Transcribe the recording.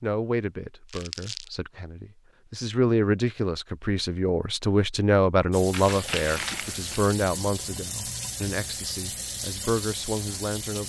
No, wait a bit, Burger, said Kennedy. This is really a ridiculous caprice of yours to wish to know about an old love affair which has burned out months ago. In an ecstasy, as Burger swung his lantern over